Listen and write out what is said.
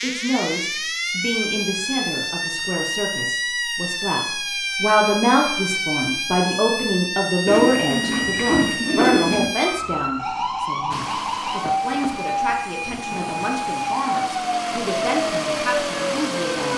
Its nose, being in the center of the square surface, was flat, while the mouth was formed by the opening of the lower edge of the drum. "Burn the whole fence down," said he. "But the flames would attract the attention of the Munchkin farmers, who would then come to capture the Weasley again."